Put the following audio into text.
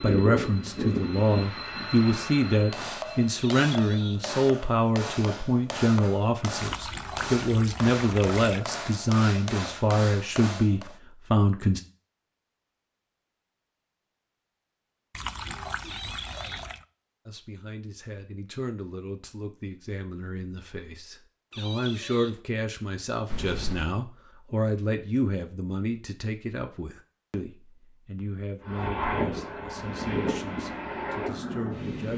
by reference to the law, you will see that in surrendering the sole power to appoint general officers, it was nevertheless designed, as far as should be found consistent behind his head, and he turned a little to look the examiner in the face. "Now I'm short of cash myself just now, or I'd let you have the money to take it up with. And you have no past associations to disturb the judgment